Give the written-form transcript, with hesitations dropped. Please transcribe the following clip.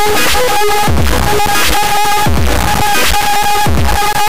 (no speech)